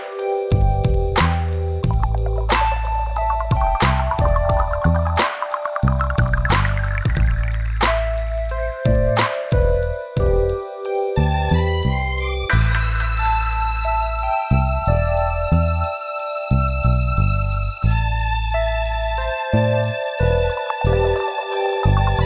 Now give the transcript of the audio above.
(no speech)